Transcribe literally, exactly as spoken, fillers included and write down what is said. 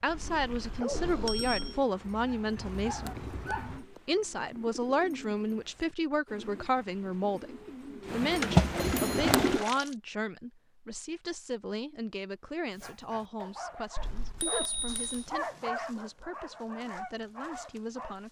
Outside was a considerable yard full of monumental masonry. Inside was a large room in which fifty workers were carving or molding. The manager, a big, blonde German, received us civilly and gave a clear answer to all Holmes' questions. It was from his intent face and his purposeful manner that at last he was upon a